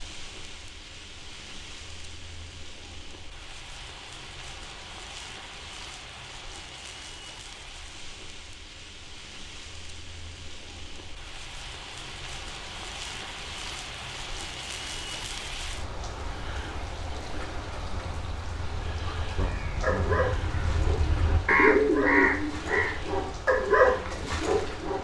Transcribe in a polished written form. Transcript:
(no speech)